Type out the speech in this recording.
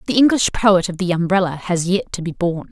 The English poet of the umbrella has yet to be born.